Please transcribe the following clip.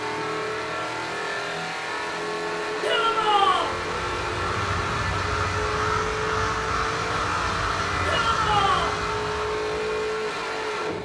(no speech)